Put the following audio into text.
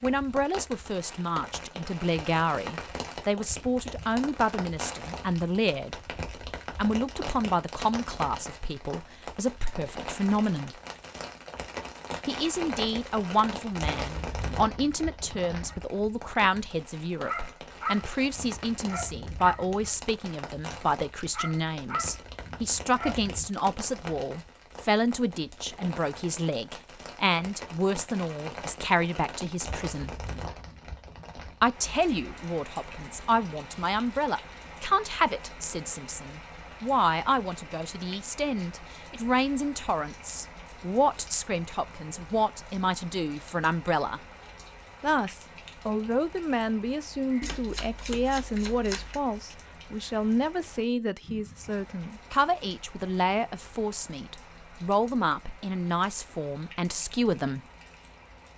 When umbrellas were first marched into Blairgowrie, they were sported only by the minister and the laird, and were looked upon by the common class of people as a perfect phenomenon. He is indeed a wonderful man, on intimate terms with all the crowned heads of Europe, and proves his intimacy by always speaking of them by their Christian names. He struck against an opposite wall, fell into a ditch and broke his leg, and, worse than all, was carried back to his prison. "I tell you, Lord Hopkins, I want my umbrella." "Can't have it," said Simpson. "Why, I want to go to the East End. It rains in torrents." "What," screamed Hopkins, "what am I to do for an umbrella?" Thus, although the man be assumed to acquiesce in what is false, we shall never say that he is certain. Cover each with a layer of forcemeat, roll them up in a nice form, and skewer them.